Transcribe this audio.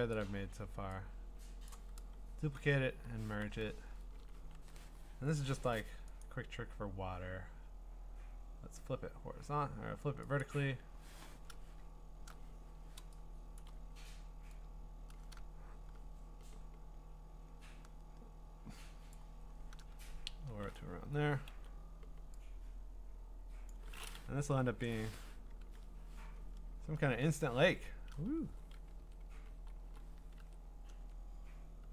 that I've made so far. Duplicate it and merge it. And this is just like a quick trick for water. Let's flip it horizontal, or flip it vertically. Lower it to around there. And this will end up being some kind of instant lake. Woo!